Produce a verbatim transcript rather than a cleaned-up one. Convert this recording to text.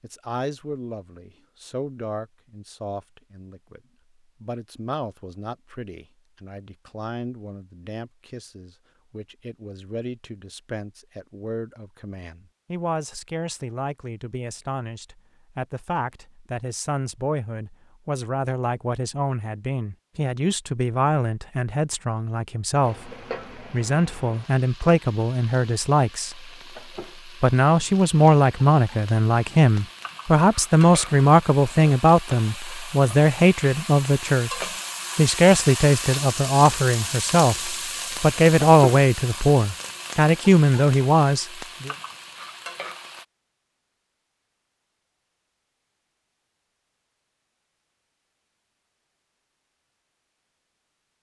Its eyes were lovely, so dark and soft and liquid. But its mouth was not pretty, and I declined one of the damp kisses which it was ready to dispense at word of command. He was scarcely likely to be astonished at the fact that his son's boyhood was rather like what his own had been. He had used to be violent and headstrong like himself, resentful and implacable in her dislikes. But now she was more like Monica than like him. Perhaps the most remarkable thing about them was their hatred of the church. He scarcely tasted of her offering herself, but gave it all away to the poor. Catechumen though he was,